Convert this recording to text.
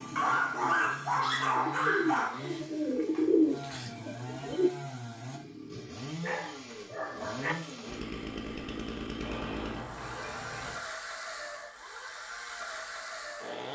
(no speech)